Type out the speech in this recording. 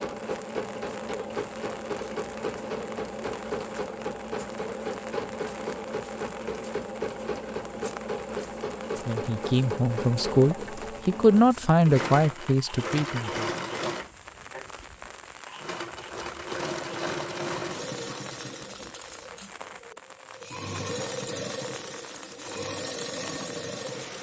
When he came home from school, he could not find a quiet place to breathe into.